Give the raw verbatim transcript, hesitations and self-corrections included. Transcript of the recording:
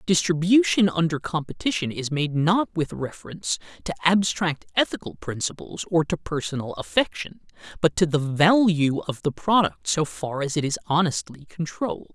Distribution under competition is made not with reference to abstract ethical principles or to personal affection, but to the value of the product so far as it is honestly controlled.